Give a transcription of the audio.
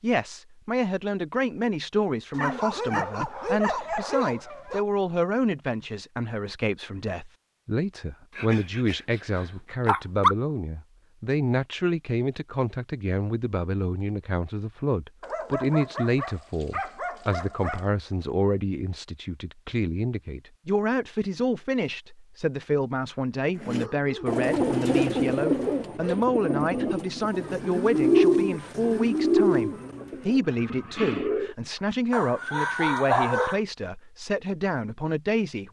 Yes, Maya had learned a great many stories from her foster mother, and, besides, they were all her own adventures and her escapes from death. Later, when the Jewish exiles were carried to Babylonia, they naturally came into contact again with the Babylonian account of the flood, but in its later form, as the comparisons already instituted clearly indicate. "Your outfit is all finished," said the field mouse one day when the berries were red and the leaves yellow, "and the mole and I have decided that your wedding shall be in 4 weeks' time." He believed it too, and snatching her up from the tree where he had placed her, set her down upon a daisy